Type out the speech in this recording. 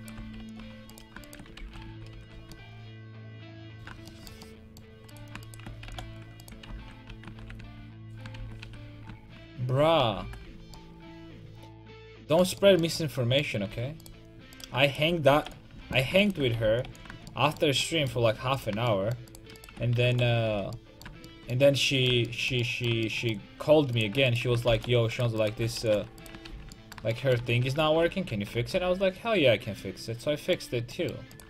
Bruh. Don't spread misinformation, okay? I hanged with her after stream for like half an hour, and then she called me again. She was like, "Yo, Sean's like this, like her thing is not working. Can you fix it?" I was like, "Hell yeah, I can fix it." So I fixed it too.